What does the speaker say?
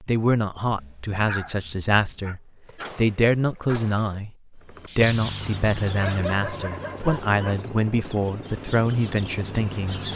They were not hot to hazard such disaster. They dared not close an eye, dare not see better than their master. One eyelid went before the throne he ventured thinking.